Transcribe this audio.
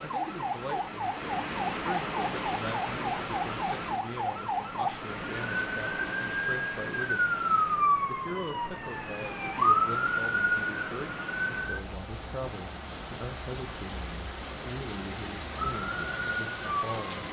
I think it is delightful, he said. Very important to imagine people became sent to Vienna with some Austrian family captured from France by Rigaud. The hero of Petrograd would be of then calling either birth or sold on his travels, and unhesitatingly, anyway he would stand against the fallen.